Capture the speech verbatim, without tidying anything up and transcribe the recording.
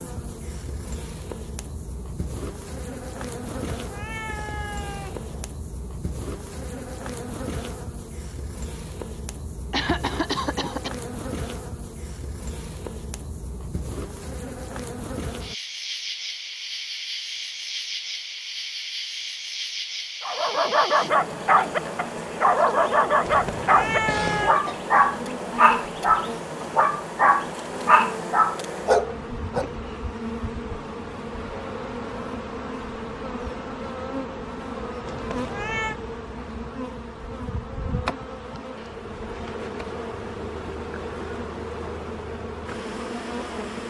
(no speech)